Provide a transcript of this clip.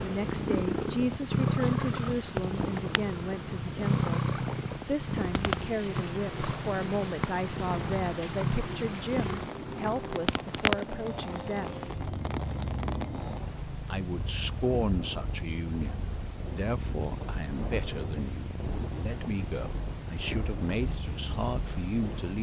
The next day Jesus returned to Jerusalem and again went to the temple. This time he carried a whip. For a moment I saw red as I pictured Jim, helpless before approaching death. I would scorn such a union. Therefore I am better than you. Let me go. I should have made it as hard for you to leave